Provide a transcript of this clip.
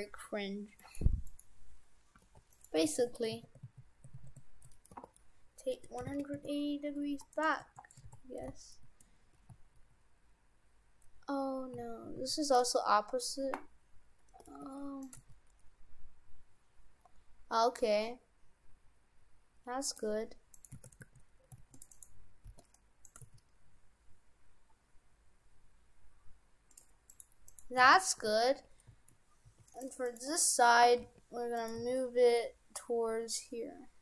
cringe. Basically, take 180 degrees back, yes. Oh no, this is also opposite. Okay, that's good. That's good. And for this side, we're gonna move it towards here.